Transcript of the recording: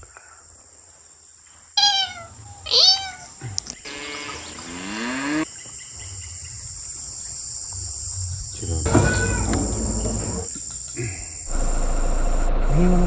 (no speech)